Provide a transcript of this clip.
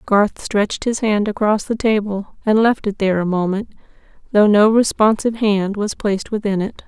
Garth stretched his hand across the table and left it there a moment, though no responsive hand was placed within it.